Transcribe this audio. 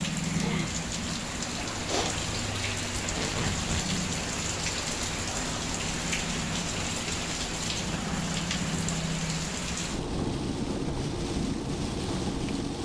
(no speech)